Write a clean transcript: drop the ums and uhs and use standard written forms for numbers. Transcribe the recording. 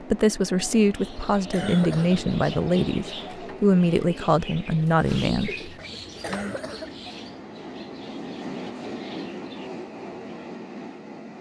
but this was received with positive indignation by the ladies, who immediately called him a naughty man.